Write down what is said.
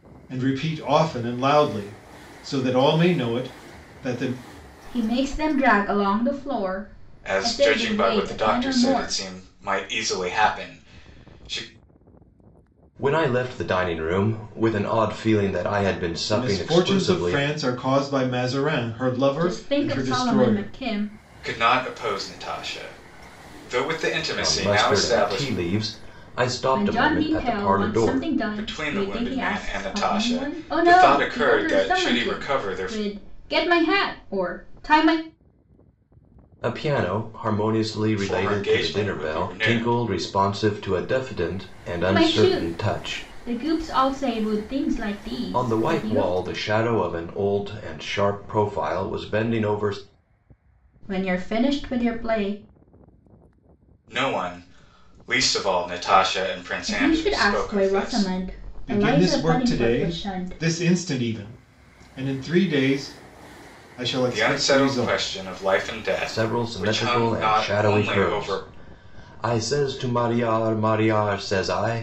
and repeat often and loudly, so that all may know it, that the... He makes them drag along the floor. As judging by what the doctor said, it seemed might easily happen. When I left the dining room, with an odd feeling that I had been supping exclusively... The misfortunes of France are caused by Mazarin, her lover, and her destroyer. Could not oppose Natasha. Though with the intimacy now established... Tea leaves, I stopped a moment at the parlor door. Between the wounded man and Natasha, the thought occurred that should he recover their... Get my hat, or tie my... A piano, harmoniously related to the dinner bell, tinkled responsive to a diffident and uncertain touch. The Goops all say rude things like these. On the white wall, the shadow of an old and sharp profile was bending over... When you're finished with your play... No one, least of all Natasha and Prince Andrew, spoke of this. Begin this work today, this instant even, and in 3 days... I shall expect the unsettled question of life and death, several symmetrical and shadowy curves. I says to Mariar, says I,